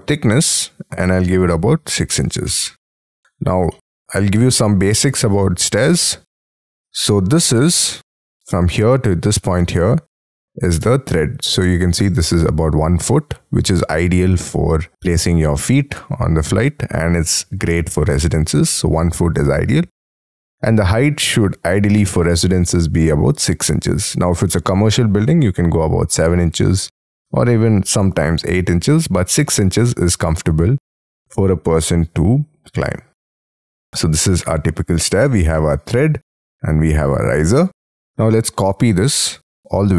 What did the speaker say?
thickness and I'll give it about 6 inches. Now I'll give you some basics about stairs. So this is from here to this point here is the thread. So you can see this is about 1 foot, which is ideal for placing your feet on the flight, and it's great for residences. So 1 foot is ideal. And the height should ideally for residences be about 6 inches. Now if it's a commercial building, you can go about 7 inches or even sometimes 8 inches, but 6 inches is comfortable for a person to climb. So this is our typical stair. We have our thread and we have our riser. Now let's copy this all the way